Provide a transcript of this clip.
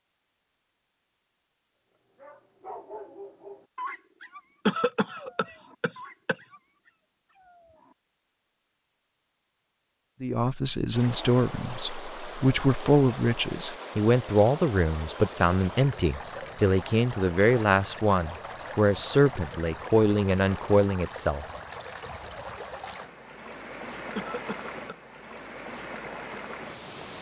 The offices and storerooms, which were full of riches. He went through all the rooms, but found them empty, till he came to the very last one, where a serpent lay coiling and uncoiling itself.